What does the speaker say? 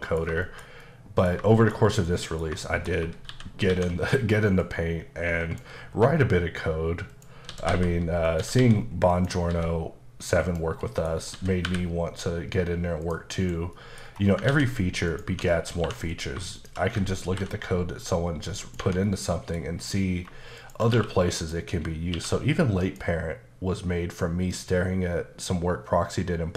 coder. But over the course of this release, I did get in the paint and write a bit of code. I mean, seeing Bongiorno 7 work with us made me want to get in there and work too. You know, every feature begets more features. I can just look at the code that someone just put into something and see other places it can be used. So even Late Parent was made from me staring at some work Proxy did in